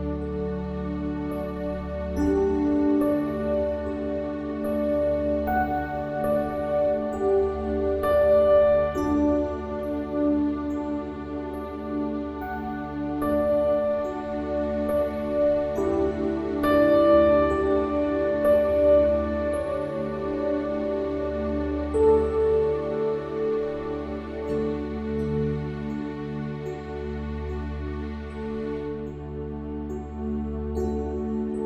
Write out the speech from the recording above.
(no speech)